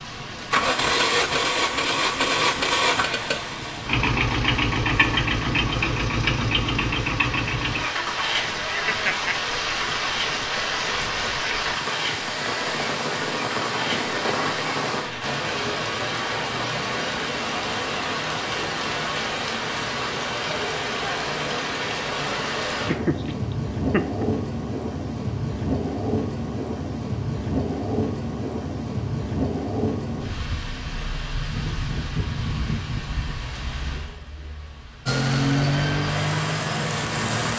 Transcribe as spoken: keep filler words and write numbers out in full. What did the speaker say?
(no speech)